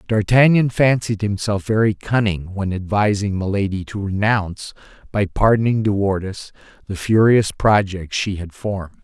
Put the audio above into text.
D'Artagnan fancied himself very cunning when advising Milady to renounce, by pardoning De Wardes, the furious project she had formed.